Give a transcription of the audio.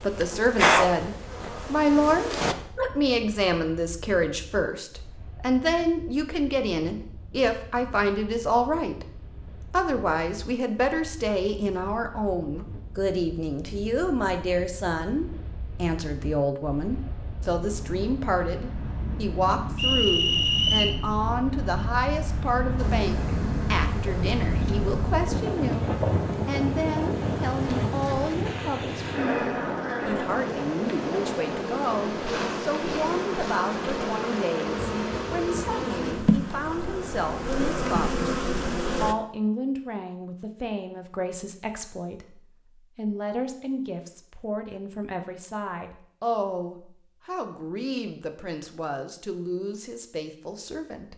But the servant said, "My lord, let me examine this carriage first, and then you can get in if I find it is all right. Otherwise, we had better stay in our own." "Good evening to you, my dear son," answered the old woman. So the stream parted. He walked through and on to the highest part of the bank. "After dinner he will question you, and then tell him all your troubles for you." He hardly knew which way to go, so he wandered about for 20 days, when suddenly he found himself in his father's kingdom. All England rang with the fame of Grace's exploit, and letters and gifts poured in from every side. Oh, how grieved the prince was to lose his faithful servant.